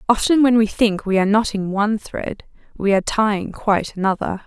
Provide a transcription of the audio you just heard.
Often when we think we are knotting one thread, we are tying quite another.